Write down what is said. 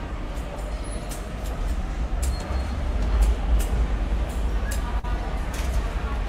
(no speech)